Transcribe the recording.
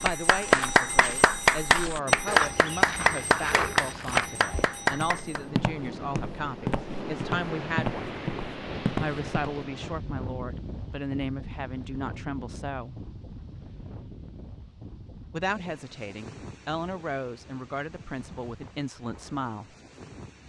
By the way, as you are a poet, you must compose fast, full songs today, and I'll see that the juniors all have copies. It's time we had one. My recital will be short, my lord, but in the name of heaven, do not tremble so. Without hesitating, Eleanor rose and regarded the principal with an insolent smile.